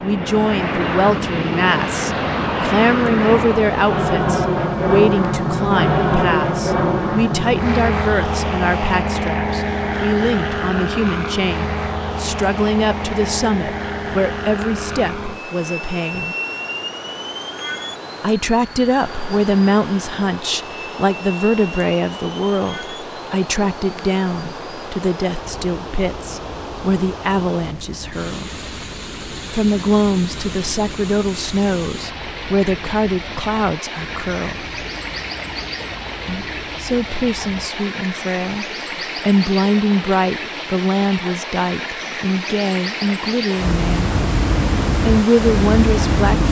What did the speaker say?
We joined the weltering mass, clambering over their outfits, waiting to climb and pass. We tightened our girths and our pack straps. We linked on the human chain, struggling up to the summit where every step was a pain. I tracked it up where the mountains hunch like the vertebrae of the world. I tracked it down to the death-stilled pits where the avalanche is hurled. From the gloams to the sacerdotal snows where the carded clouds are curled. So piercing sweet and frail, and blinding bright the land was dight in gay and glittering mail. And whither wondrous black